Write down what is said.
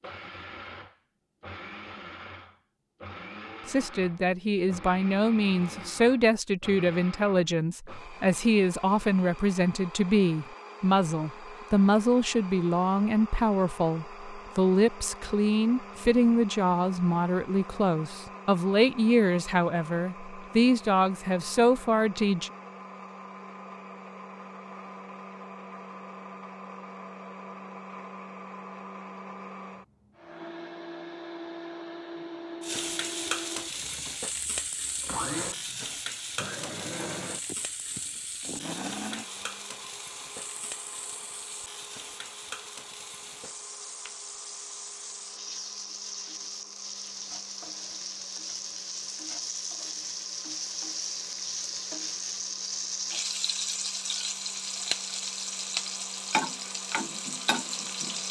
insisted that he is by no means so destitute of intelligence as he is often represented to be. Muzzle. The muzzle should be long and powerful, the lips clean, fitting the jaws moderately close. Of late years, however, these dogs have so far degenerated